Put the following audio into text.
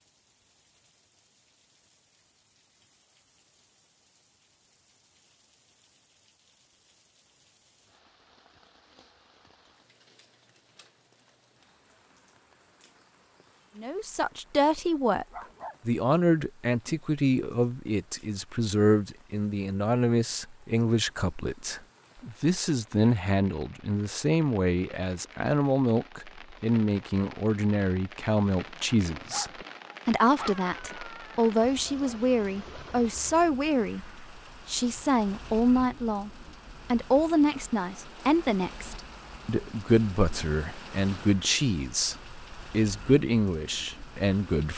No such dirty work. The honored antiquity of it is preserved in the anonymous English couplet. This is then handled in the same way as animal milk in making ordinary cow milk cheeses. And after that, although she was weary, oh so weary, she sang all night long, and all the next night, and the next. Good butter and good cheese is good English and good